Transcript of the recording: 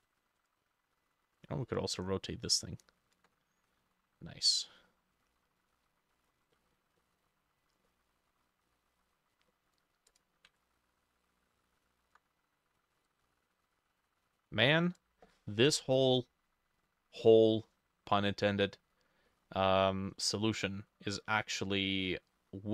Oh, we could also rotate this thing. Nice. Man, this whole, pun intended, solution is actually